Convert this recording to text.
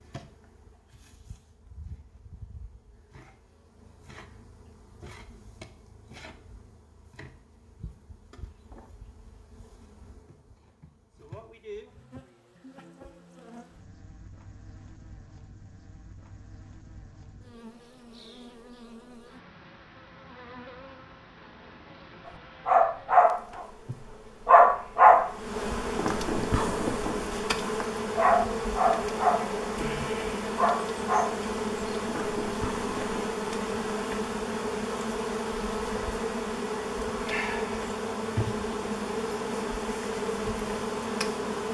So what we do,